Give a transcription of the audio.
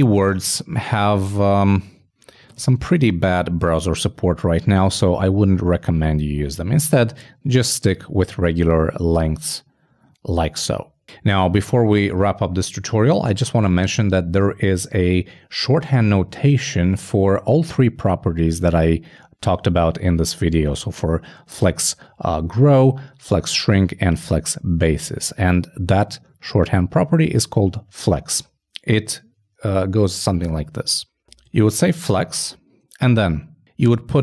keywords have some pretty bad browser support right now, so I wouldn't recommend you use them. Instead, just stick with regular lengths like so. Now, before we wrap up this tutorial, I just want to mention that there is a shorthand notation for all three properties that I talked about in this video. So for flex grow, flex shrink, and flex basis. And that shorthand property is called flex. It goes something like this. You would say flex, and then you would put